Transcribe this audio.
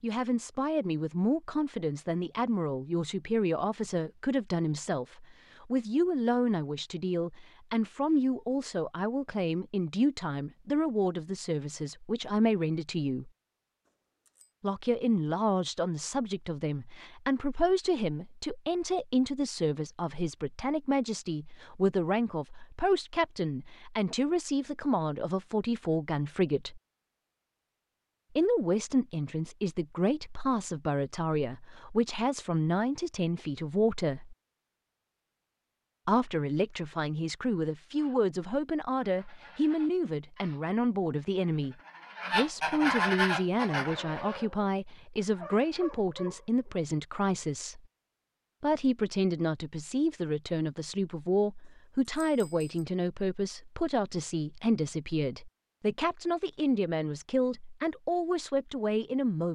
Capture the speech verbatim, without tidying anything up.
You have inspired me with more confidence than the Admiral, your superior officer, could have done himself. With you alone I wish to deal, and from you also I will claim, in due time, the reward of the services which I may render to you." Lockyer enlarged on the subject of them, and proposed to him to enter into the service of His Britannic Majesty with the rank of Post-Captain, and to receive the command of a forty-four gun frigate. In the western entrance is the great pass of Barataria, which has from nine to ten feet of water. After electrifying his crew with a few words of hope and ardour, he manoeuvred and ran on board of the enemy. This point of Louisiana, which I occupy, is of great importance in the present crisis. But he pretended not to perceive the return of the sloop of war, who, tired of waiting to no purpose, put out to sea and disappeared. The captain of the Indiaman was killed, and all were swept away in a moment.